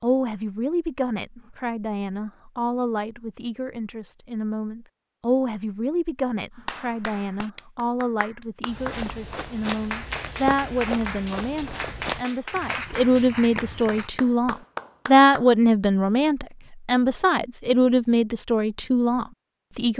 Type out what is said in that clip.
"Oh, have you really begun it?" cried Diana, all alight with eager interest in a moment. "Oh, have you really begun it?" cried Diana, all alight with eager interest in a moment. "That wouldn't have been romantic, and besides, it would have made the story too long." "That wouldn't have been romantic, and besides, it would have made the story too long."